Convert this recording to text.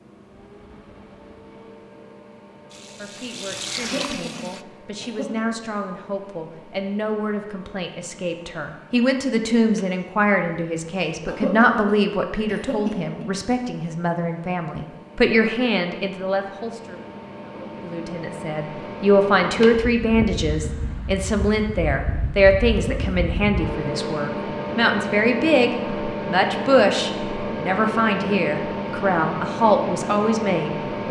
Her feet were extremely painful, but she was now strong and hopeful, and no word of complaint escaped her. He went to the tombs and inquired into his case, but could not believe what Peter told him respecting his mother and family. "Put your hand into the left holster," the lieutenant said. "You will find 2 or 3 bandages and some lint there. They are things that come in handy for this work. Mountain's very big, much bush, never find here. Corral, a halt was always made